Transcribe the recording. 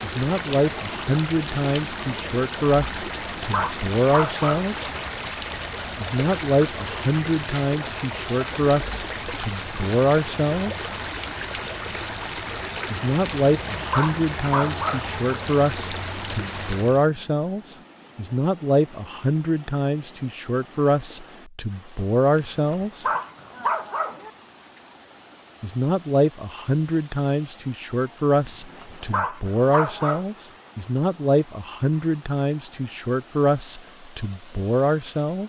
Is not life 100 times too short for us to bore ourselves? Is not life 100 times too short for us to bore ourselves? Is not life 100 times too short for us to bore ourselves? Is not life 100 times too short for us to bore ourselves? Is not life 100 times too short for us to bore ourselves? Is not life 100 times too short for us to bore ourselves?